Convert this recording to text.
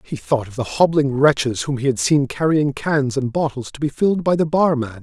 He thought of the hobbling wretches whom he had seen carrying cans and bottles to be filled by the barman.